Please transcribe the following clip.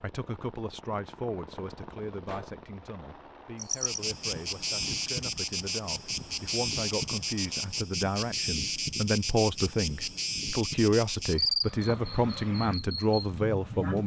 I took a couple of strides forward so as to clear the bisecting tunnel, being terribly afraid lest I should turn up it in the dark if once I got confused as to the direction, and then paused to think. Little curiosity that is ever prompting man to draw the veil from woman.